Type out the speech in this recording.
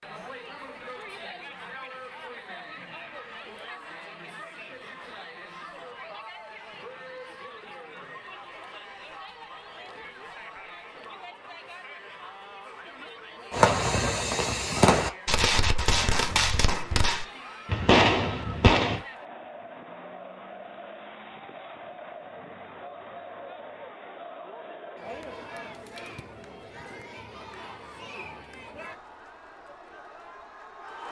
(no speech)